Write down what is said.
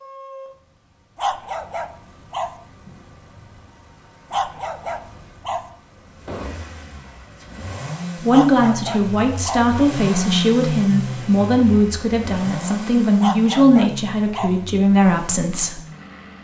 One glance at her white, startled face assured him, more than words could have done, that something of unusual nature had occurred during their absence.